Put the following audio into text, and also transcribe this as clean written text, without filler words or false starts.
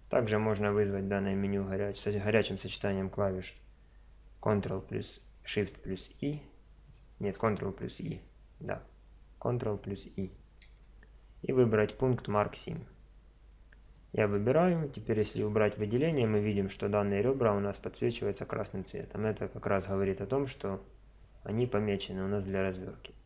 Также можно вызвать данное меню горячим сочетанием клавиш Ctrl плюс Shift плюс I. Нет, Ctrl плюс I. Да, Ctrl плюс I. И выбрать пункт Mark Sim. Я выбираю. Теперь, если убрать выделение, мы видим, что данные ребра у нас подсвечиваются красным цветом. Это как раз говорит о том, что они помечены у нас для развертки.